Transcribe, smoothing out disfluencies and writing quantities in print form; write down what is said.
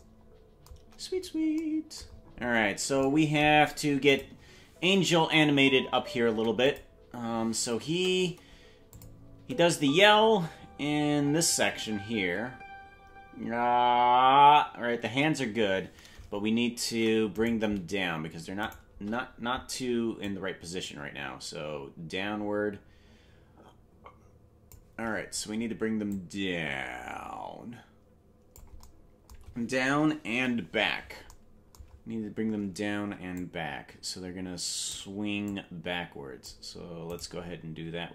Sweet, sweet. Alright, so we have to get Angel animated up here a little bit. So he does the yell in this section here. Alright, the hands are good, but we need to bring them down because they're not too in the right position right now. So downward. Alright, so we need to bring them down. Down and back. We need to bring them down and back. So they're going to swing backwards. So let's go ahead and do that.